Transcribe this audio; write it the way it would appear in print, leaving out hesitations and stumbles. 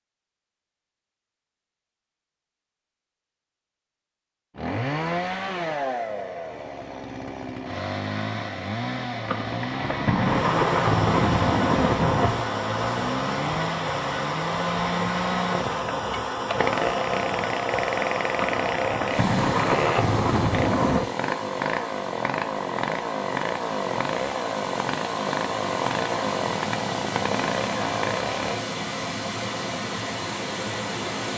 (no speech)